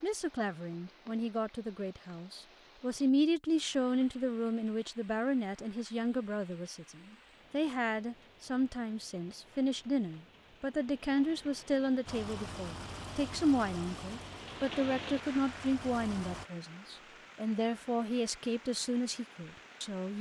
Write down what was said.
Mr. Clavering, when he got to the great house, was immediately shown into the room in which the baronet and his younger brother were sitting. They had, some time since, finished dinner, but the decanters were still on the table before them. "Take some wine, uncle." But the rector could not drink wine in that presence, and therefore he escaped as soon as he could. So